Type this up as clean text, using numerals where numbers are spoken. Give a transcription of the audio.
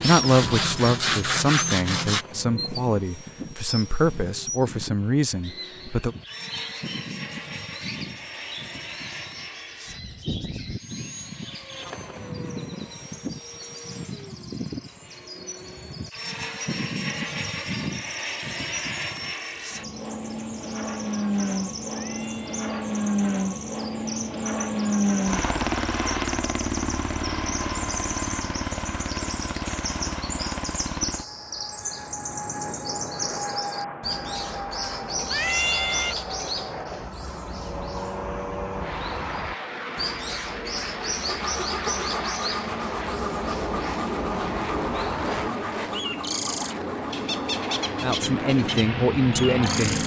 not love which loves for something, for some quality, for some purpose, or for some reason, but the out from anything or into anything.